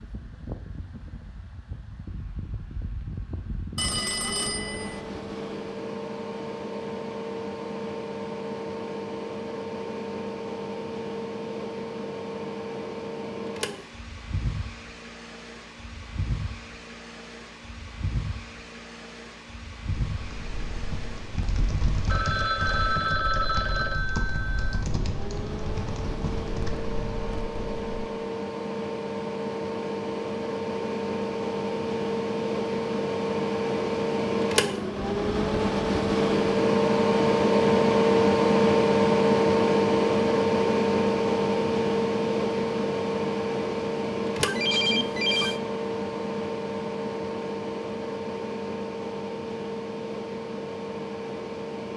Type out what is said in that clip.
(no speech)